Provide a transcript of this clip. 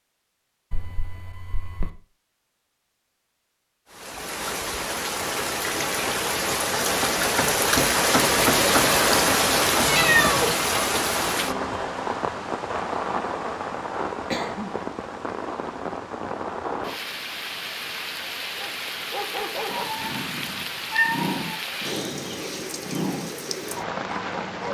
(no speech)